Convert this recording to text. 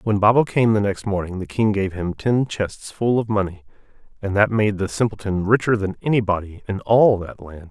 When Babo came the next morning, the king gave him 10 chests full of money, and that made the simpleton richer than anybody in all that land.